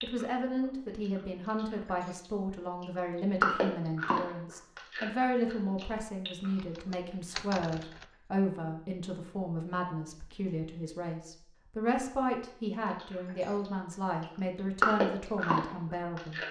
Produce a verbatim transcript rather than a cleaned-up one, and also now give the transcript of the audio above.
It was evident that he had been hunted by his thought along the very limit of human endurance, and very little more pressing was needed to make him swerve over into the form of madness peculiar to his race. The respite he had during the old man's life made the return of the torment unbearable.